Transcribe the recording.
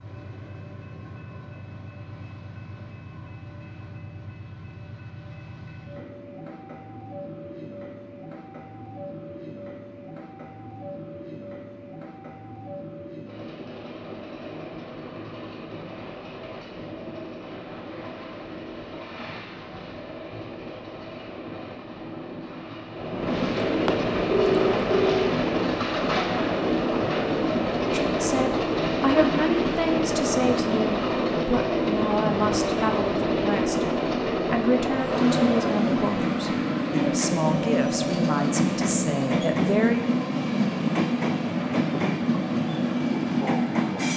I have many things to say to you, but now I must have a little rest, and returned into his own quarters. Small Gifts reminds me to say that very